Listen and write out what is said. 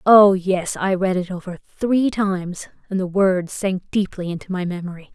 Oh yes, I read it over 3 times, and the words sank deeply into my memory.